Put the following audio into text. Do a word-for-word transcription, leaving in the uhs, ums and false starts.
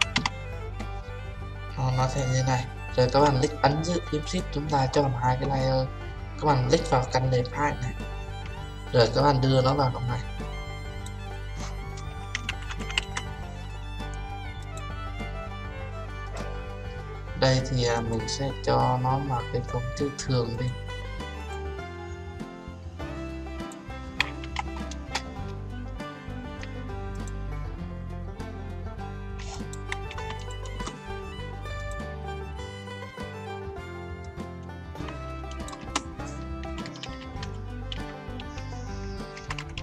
Nó sẽ như này. Rồi các bạn click ấn giữ phím shift, chúng ta chọn hai cái layer, các bạn click vào căn nền hai này, rồi các bạn đưa nó vào trong này. Đây thì mình sẽ cho nó vào cái phông chữ thường đi.